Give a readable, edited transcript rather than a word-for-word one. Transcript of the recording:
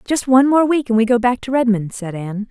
Just one more week and we go back to Redmond, said Anne.